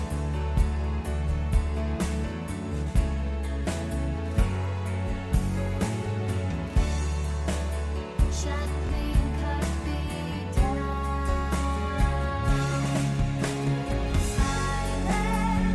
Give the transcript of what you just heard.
(no speech)